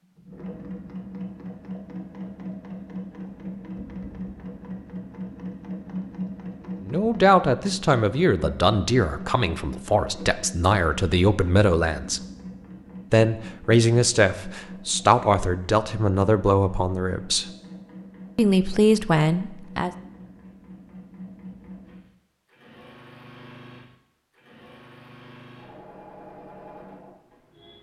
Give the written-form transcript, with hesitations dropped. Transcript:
No doubt at this time of year the dun deer are coming from the forest depths nigher to the open meadowlands. Then, raising his staff, stout Arthur dealt him another blow upon the ribs. Pleased when, as